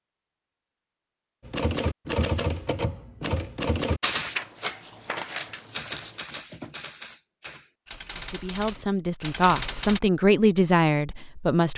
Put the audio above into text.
To be held some distance off, something greatly desired, but must